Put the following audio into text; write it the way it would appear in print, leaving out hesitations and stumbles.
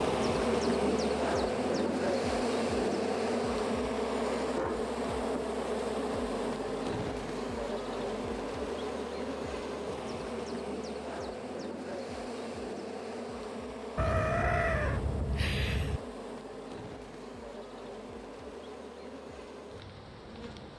(no speech)